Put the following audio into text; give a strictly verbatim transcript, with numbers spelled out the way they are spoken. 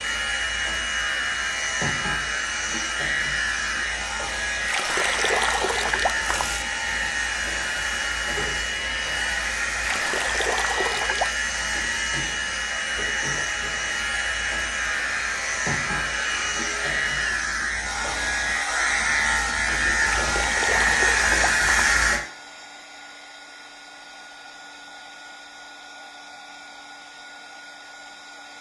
(no speech)